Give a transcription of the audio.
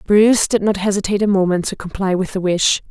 Bruce did not hesitate a moment to comply with the wish.